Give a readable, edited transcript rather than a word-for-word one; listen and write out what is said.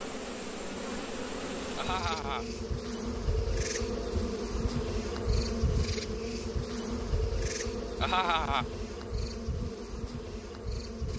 Ahahaha. Ahahaha.